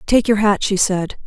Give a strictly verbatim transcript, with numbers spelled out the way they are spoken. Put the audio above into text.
Take your hat, she said.